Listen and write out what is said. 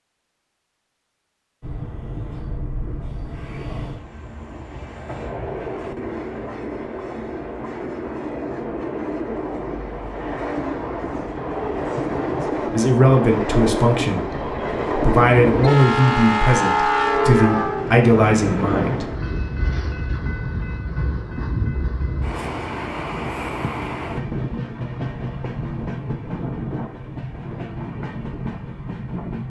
Is irrelevant to his function, provided only he be present to the idealizing mind.